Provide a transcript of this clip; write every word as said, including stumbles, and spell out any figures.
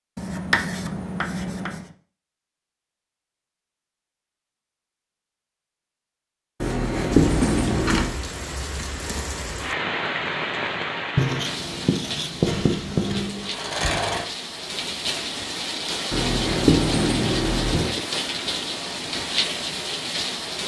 (no speech)